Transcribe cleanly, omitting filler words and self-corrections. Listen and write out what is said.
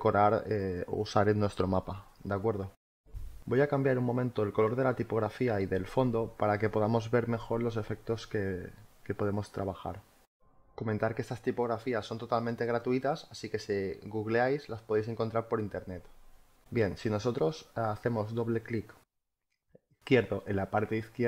decorar o usar en nuestro mapa, ¿de acuerdo? Voy a cambiar un momento el color de la tipografía y del fondo para que podamos ver mejor los efectos que podemos trabajar. Comentar que estas tipografías son totalmente gratuitas, así que si googleáis las podéis encontrar por internet. Bien, si nosotros hacemos doble clic izquierdo en la parte izquierda